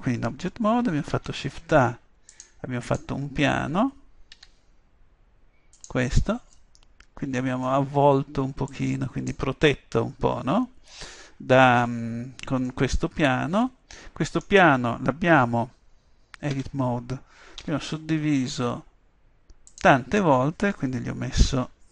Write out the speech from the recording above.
Quindi in object mode abbiamo fatto shift A, abbiamo fatto un piano, questo, quindi abbiamo avvolto un pochino, quindi protetto un po', no? Con questo piano l'abbiamo, edit mode, abbiamo suddiviso tante volte, quindi gli ho messo